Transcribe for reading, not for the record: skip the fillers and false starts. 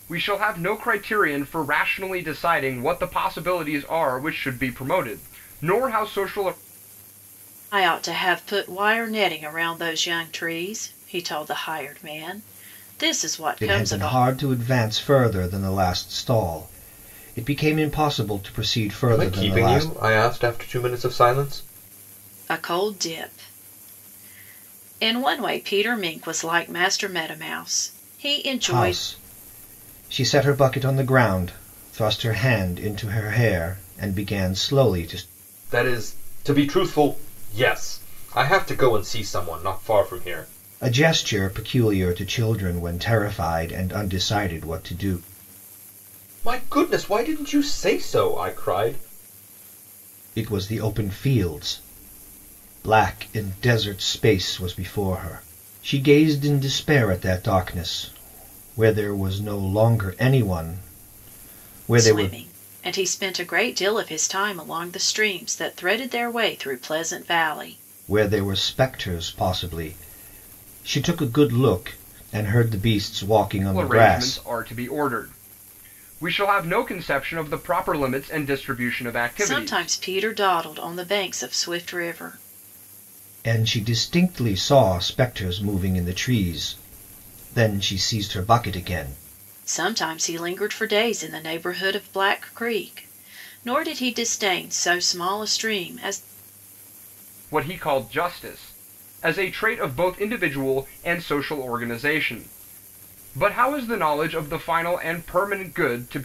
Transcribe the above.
We shall have no criterion for rationally deciding what the possibilities are which should be promoted, nor how social... I ought to have put wire netting around those young trees, he told the hired man. This is what comes of it. It had been hard to advance further than the last stall. It became impossible to proceed further than the last... Am I keeping you? I asked after 2 minutes of silence. A cold dip. In one way, Peter Mink was like Master Meadow Mouse. He enjoyed... House. She set her bucket on the ground, thrust her hand into her hair, and began slowly to... That is, to be truthful, yes. I have to go and see someone not far from here. A gesture peculiar to children when terrified and undecided what to do. My goodness, why didn't you say so? I cried. It was the open fields. Black and desert space was before her. She gazed in despair at that darkness, where there was no longer anyone, where they were swimming, and he spent a great deal of his time along the streams that threaded their way through Pleasant Valley. Where there were spectres, possibly. She took a good look and heard the beasts walking on the grass. Arrangements are to be ordered. We shall have no conception of the proper limits and distribution of activities. Sometimes Peter dawdled on the banks of Swift River. And she distinctly saw spectres moving in the trees. Then she seized her bucket again. Sometimes he lingered for days in the neighborhood of Black Creek. Nor did he disdain so small a stream as what he called justice, as a trait of both individual and social organization. But how is the knowledge of the final and permanent good to